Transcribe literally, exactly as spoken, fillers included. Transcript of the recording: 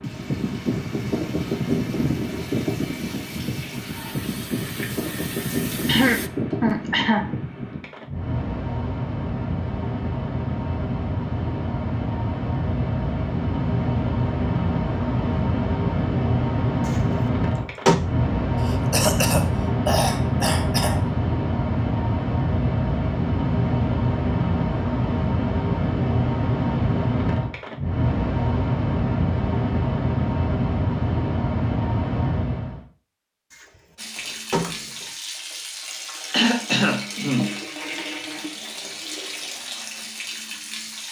(no speech)